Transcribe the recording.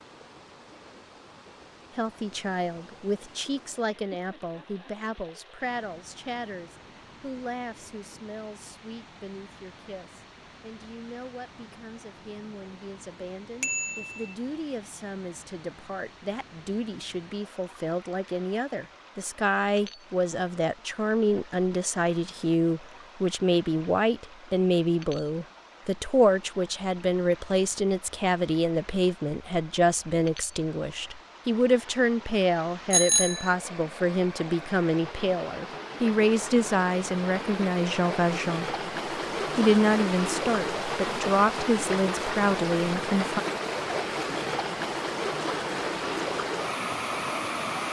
Healthy child, with cheeks like an apple, who babbles, prattles, chatters, who laughs, who smells sweet beneath your kiss. And do you know what becomes of him when he is abandoned? If the duty of some is to depart, that duty should be fulfilled like any other. The sky was of that charming, undecided hue, which may be white and may be blue. The torch, which had been replaced in its cavity in the pavement, had just been extinguished. He would have turned pale had it been possible for him to become any paler. He raised his eyes and recognized Jean Valjean. He did not even start, but dropped his lids proudly and confided.